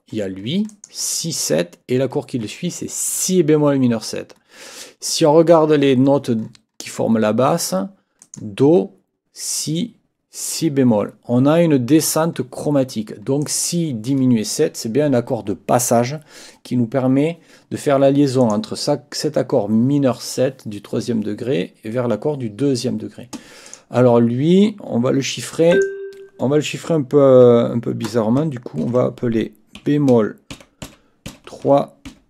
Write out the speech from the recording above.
il y a lui, si, 7, et l'accord qui le suit, c'est si bémol mineur 7. Si on regarde les notes qui forment la basse, do, si, si bémol. On a une descente chromatique. Donc si diminué 7, c'est bien un accord de passage qui nous permet de faire la liaison entre cet accord mineur 7 du 3e degré et vers l'accord du 2e degré. Alors lui, on va le chiffrer un peu bizarrement. Du coup, on va appeler bémol 3